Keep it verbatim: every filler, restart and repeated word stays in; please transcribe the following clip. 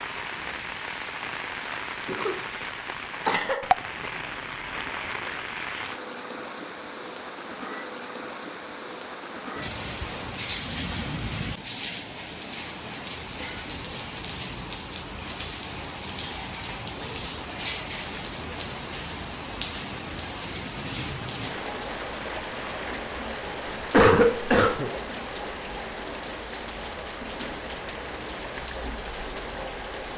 (no speech)